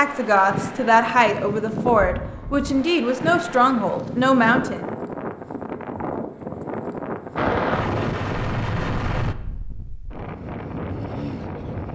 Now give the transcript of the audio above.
Saxagoths to that height over the ford, which indeed was no stronghold, no mountain.